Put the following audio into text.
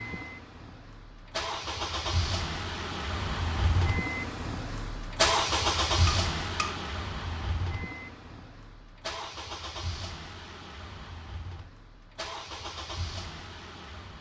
(no speech)